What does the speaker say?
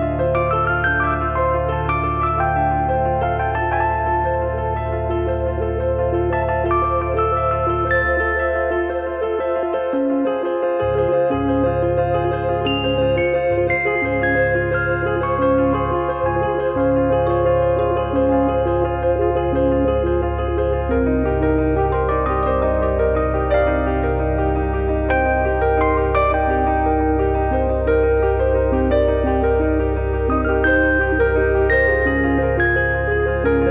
(no speech)